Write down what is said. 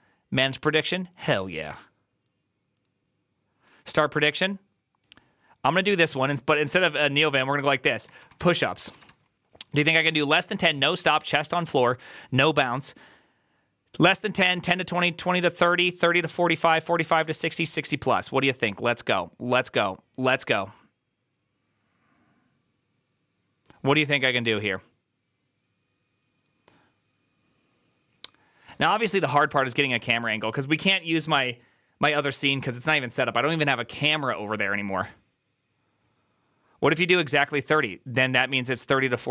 Men's prediction, hell yeah. Start prediction, I'm going to do this one, but instead of a Neovan, we're going to go like this. Push-ups. Do you think I can do less than 10, no stop, chest on floor, no bounce? Less than 10, 10 to 20, 20 to 30, 30 to 45, 45 to 60, 60 plus. What do you think? Let's go. Let's go. Let's go. What do you think I can do here? Now, obviously, the hard part is getting a camera angle because we can't use my other scene because it's not even set up. I don't even have a camera over there anymore. What if you do exactly 30? Then that means it's 30 to 40.